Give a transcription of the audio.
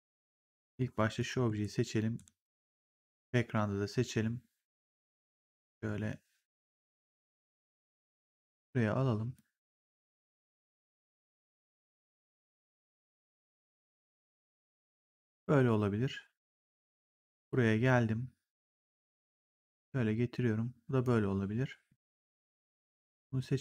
İlk başta şu objeyi seçelim. Background'ı da seçelim. Şöyle buraya alalım. Böyle olabilir. Buraya geldim. Şöyle getiriyorum. Bu da böyle olabilir. Bunu